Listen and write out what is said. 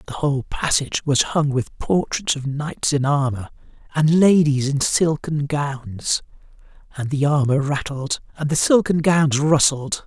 The whole passage was hung with portraits of knights in armour, and ladies in silken gowns, and the armour rattled, and the silken gowns rustled,